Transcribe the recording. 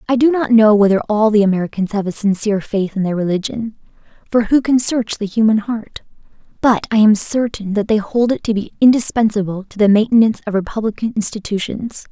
I do not know whether all the Americans have a sincere faith in their religion, for who can search the human heart? But I am certain that they hold it to be indispensable to the maintenance of republican institutions.